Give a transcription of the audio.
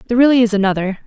There really is another,